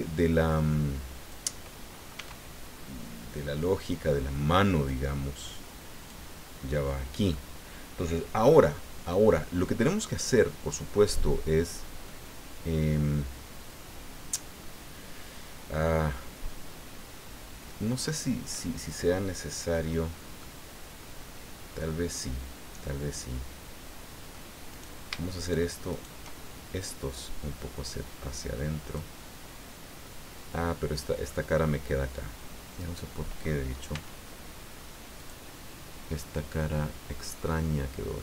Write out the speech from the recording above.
de la lógica de la mano, digamos, ya va aquí. Entonces ahora lo que tenemos que hacer, por supuesto, es no sé si sea necesario. Tal vez sí. Vamos a hacer estos un poco hacia adentro. Pero esta cara me queda acá. Ya no sé por qué, de hecho. Esta cara extraña quedó